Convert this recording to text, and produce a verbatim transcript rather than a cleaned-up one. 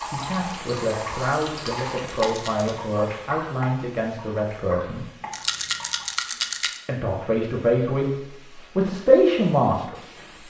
A cat with a slouched delicate profile curved outlined against the red curtain. And talk face to face with... with the station master.